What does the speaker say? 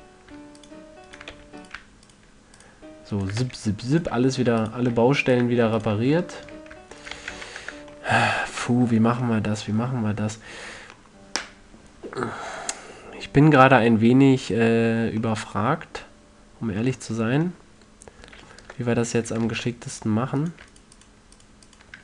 So, zip, zip, zip. Alles wieder, alle Baustellen wieder repariert. Puh, wie machen wir das? Wie machen wir das? Ich bin gerade ein wenig überfragt, um ehrlich zu sein, wie wir das jetzt am geschicktesten machen.